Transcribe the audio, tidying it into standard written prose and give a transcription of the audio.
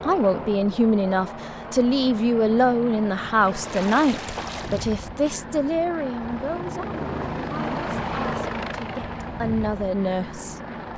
I won't be inhuman enough to leave you alone in the house tonight, but if this delirium goes on, I must ask you to get another nurse.